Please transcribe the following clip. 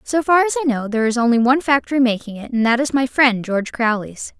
So far as I know, there is only one factory making it, and that is my friend George Crowley's.